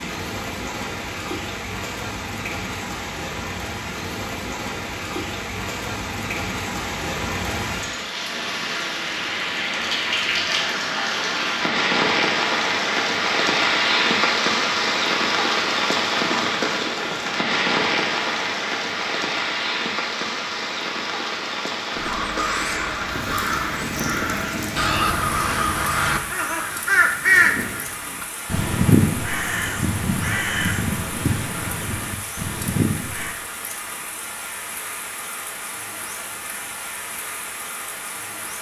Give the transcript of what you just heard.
(no speech)